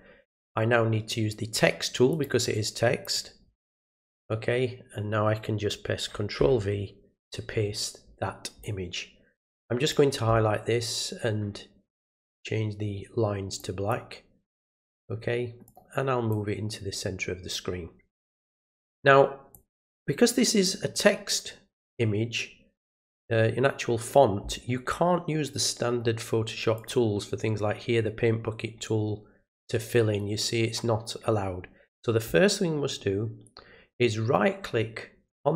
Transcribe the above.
I now need to use the text tool because it is text. Okay, and now I can just press Ctrl V to paste that image. I'm just going to highlight this and change the lines to black. Okay, and I'll move it into the center of the screen. Now, because this is a text image, in actual font, you can't use the standard Photoshop tools for things like here, the paint bucket tool to fill in. You see, it's not allowed. So the first thing we must do is right click on